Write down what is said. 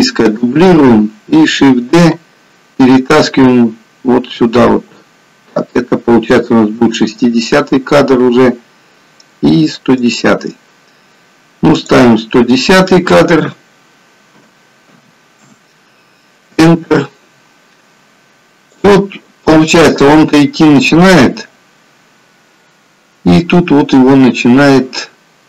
дублируем и Shift-D перетаскиваем вот сюда вот. Так, это получается у нас будет 60-й кадр уже и 110-й. Ну, ставим 110-й кадр. Enter. Вот получается, он-то идти начинает. И тут вот его начинает